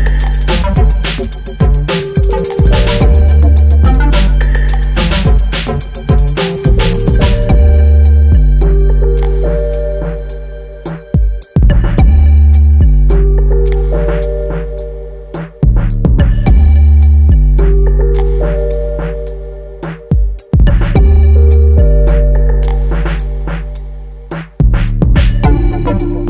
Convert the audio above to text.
(no speech)